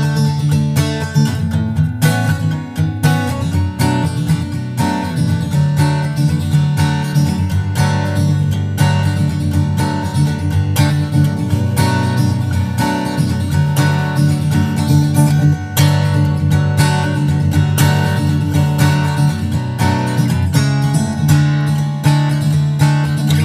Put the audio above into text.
(no speech)